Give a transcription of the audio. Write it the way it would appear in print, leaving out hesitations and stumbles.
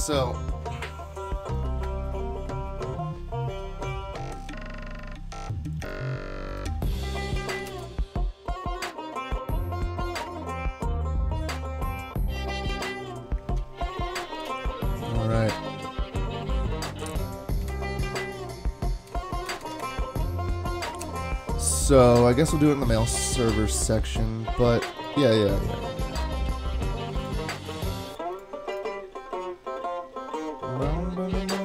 So all right. So I guess we'll do it in the mail server section, but yeah.